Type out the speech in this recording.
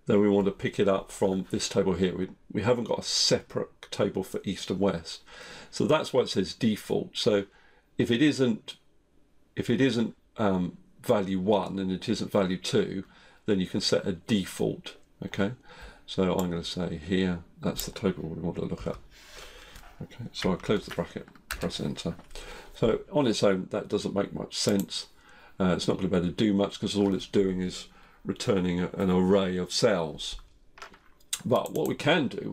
then we want to pick it up from this table here. We haven't got a separate table for East and West. So that's why it says default. So if it isn't value 1 and it isn't value 2, then you can set a default. Okay, so I'm going to say here, that's the table we want to look at. Okay, so I close the bracket, press enter. So on its own, that doesn't make much sense. It's not going to be able to do much because all it's doing is returning an array of cells. But what we can do